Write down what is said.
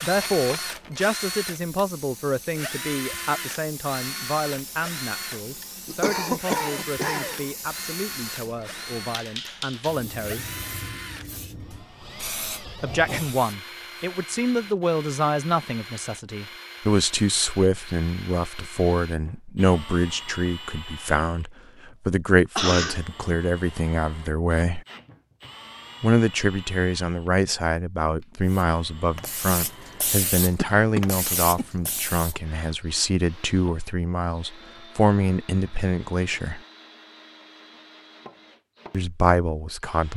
Therefore, just as it is impossible for a thing to be at the same time violent and natural, so it is impossible for a thing to be absolutely coerced or violent and voluntary. Objection 1. It would seem that the will desires nothing of necessity. It was too swift and rough to ford, and no bridge tree could be found, for the great floods had cleared everything out of their way. One of the tributaries on the right side, about 3 miles above the front, has been entirely melted off from the trunk and has receded 2 or 3 miles, forming an independent glacier. His Bible was contemplated.